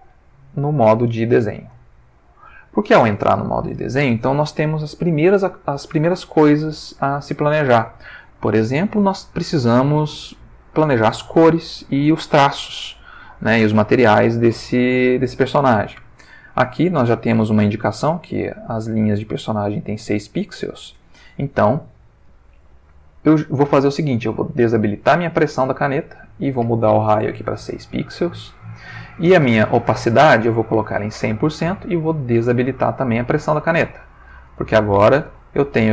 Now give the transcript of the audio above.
no modo de desenho. Porque ao entrar no modo de desenho, então nós temos as primeiras coisas a se planejar. Por exemplo, nós precisamos planejar as cores e os traços, né, e os materiais desse personagem. Aqui nós já temos uma indicação que as linhas de personagem têm 6 pixels. Então, eu vou fazer o seguinte, eu vou desabilitar minha pressão da caneta e vou mudar o raio aqui para 6 pixels. E a minha opacidade eu vou colocar em 100% e vou desabilitar também a pressão da caneta. Porque agora eu tenho